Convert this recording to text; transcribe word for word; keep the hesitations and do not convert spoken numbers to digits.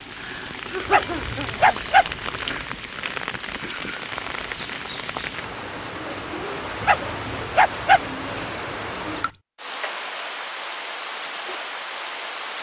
(no speech)